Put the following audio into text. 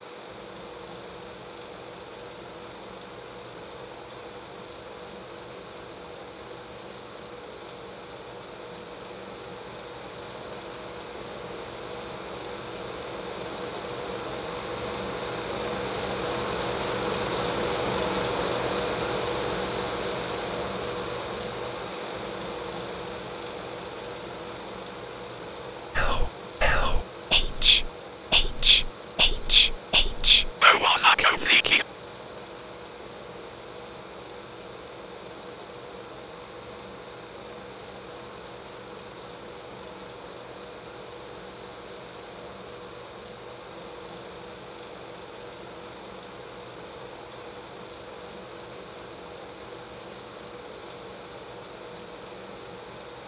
(no speech)